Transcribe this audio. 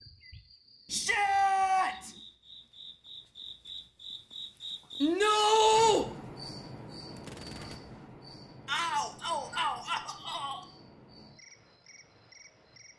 Shit! No! Ow! Ow! Ow! Ow!